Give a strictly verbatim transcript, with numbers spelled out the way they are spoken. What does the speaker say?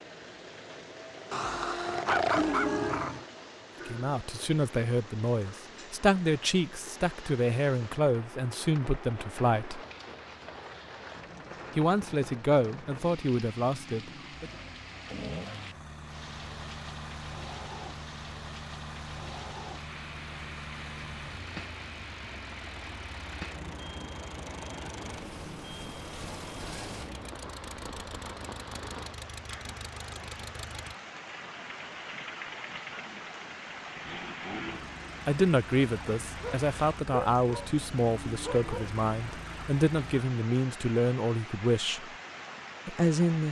Came out as soon as they heard the noise, stung their cheeks, stuck to their hair and clothes, and soon put them to flight. He once let it go and thought he would have lost it, but I did not grieve at this, as I felt that our owl was too small for the stroke of his mind, and did not give him the means to learn all he could wish. As in the